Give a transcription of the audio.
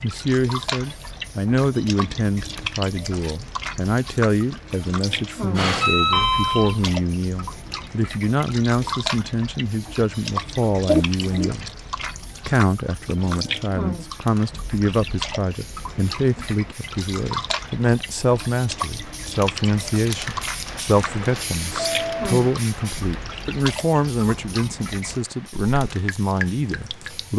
"Monsieur," he said, "I know that you intend to fight a duel, and I tell you, as a message from my Savior, before whom you kneel, that if you do not renounce this intention, his judgment will fall on you and yours." The Count, after a moment's silence, promised to give up his project, and faithfully kept his word. It meant self-mastery, self-renunciation, self-forgetfulness, total and complete. Certain reforms on which Vincent insisted were not to his mind either.